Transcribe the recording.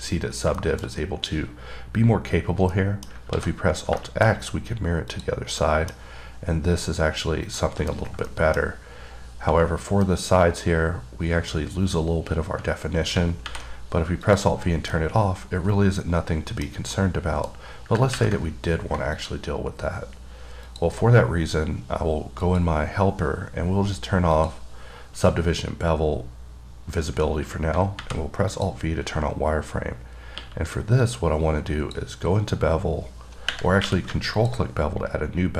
see that subdiv is able to be more capable here, but if we press Alt-X, we can mirror it to the other side, and this is actually something a little bit better. However, for the sides here, we actually lose a little bit of our definition, but if we press Alt-V and turn it off, it really isn't nothing to be concerned about. But let's say that we did want to actually deal with that. Well, for that reason, I will go in my helper and we'll just turn off subdivision bevel visibility for now, and we'll press Alt-V to turn on wireframe. And for this, what I want to do is go into bevel, or actually control click bevel to add a new bevel.